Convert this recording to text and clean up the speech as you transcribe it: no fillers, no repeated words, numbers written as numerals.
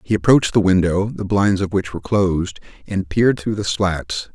He approached the window, the blinds of which were closed, and peered through the slats.